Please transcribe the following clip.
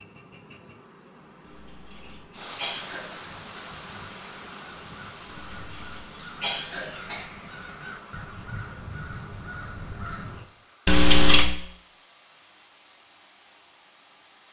(no speech)